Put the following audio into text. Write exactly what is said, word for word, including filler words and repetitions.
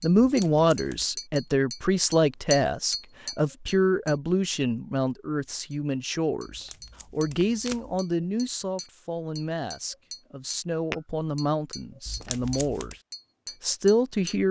The moving waters, at their priest-like task of pure ablution round earth's human shores, or gazing on the new soft fallen mask of snow upon the mountains and the moors, still to hear